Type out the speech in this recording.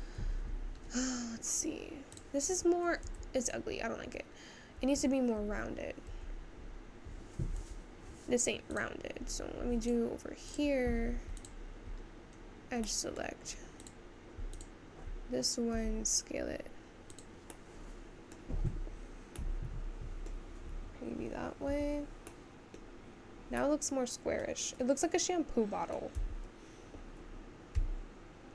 Let's see. This is more, it's ugly. I don't like it. It needs to be more rounded. This ain't rounded. So let me do over here. Edge select. This one, scale it. Maybe that way. Now it looks more squarish. It looks like a shampoo bottle.